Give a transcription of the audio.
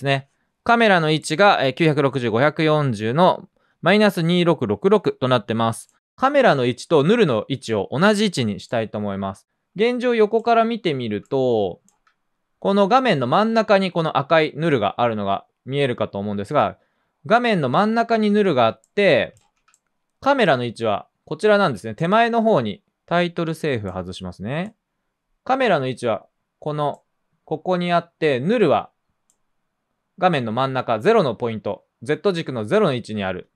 ね。カメラの位置が 960×540 のマイナス2666となってます。カメラの位置とヌルの位置を同じ位置にしたいと思います。現状横から見てみると、この画面の真ん中にこの赤いヌルがあるのが見えるかと思うんですが、画面の真ん中にヌルがあって、カメラの位置はこちらなんですね。手前の方にタイトルセーフ外しますね。カメラの位置はここにあって、ヌルは画面の真ん中0のポイント、Z 軸の0の位置にある